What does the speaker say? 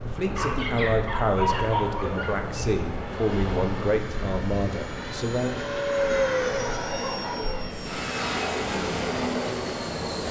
Fleets of the Allied powers gathered in the Black Sea, forming one great armada, surrounding